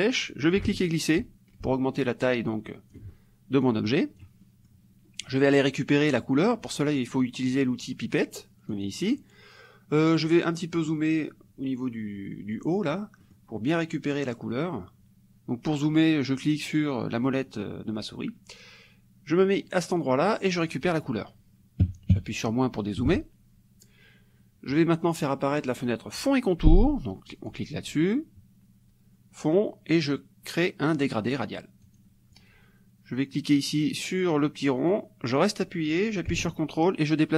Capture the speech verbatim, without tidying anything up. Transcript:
Je vais cliquer glisser pour augmenter la taille donc de mon objet. Je vais aller récupérer la couleur. Pour cela, il faut utiliser l'outil pipette. Je le mets ici. Euh, je vais un petit peu zoomer au niveau du, du haut là pour bien récupérer la couleur. Donc pour zoomer, je clique sur la molette de ma souris. Je me mets à cet endroit-là et je récupère la couleur. J'appuie sur moins pour dézoomer. Je vais maintenant faire apparaître la fenêtre fond et contour. Donc on clique là-dessus. Fond, et je crée un dégradé radial. Je vais cliquer ici sur le petit rond, je reste appuyé, j'appuie sur contrôle et je déplace